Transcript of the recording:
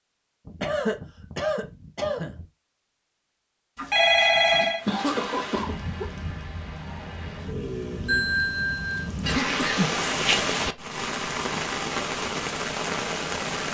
(no speech)